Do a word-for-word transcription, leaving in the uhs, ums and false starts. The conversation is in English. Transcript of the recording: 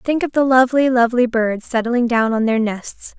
Think of the lovely, lovely birds settling down on their nests,